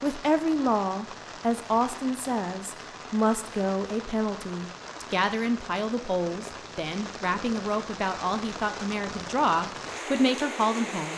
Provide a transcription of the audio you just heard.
With every law, as Austin says, must go a penalty. To gather and pile the poles, then, wrapping a rope about all he thought the mare could draw, would make her haul them home.